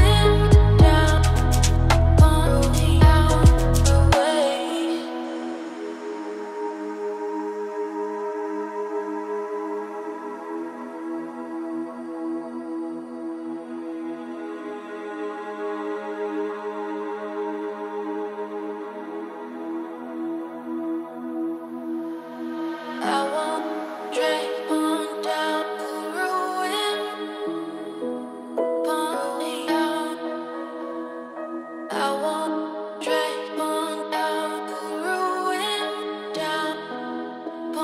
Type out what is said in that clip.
(no speech)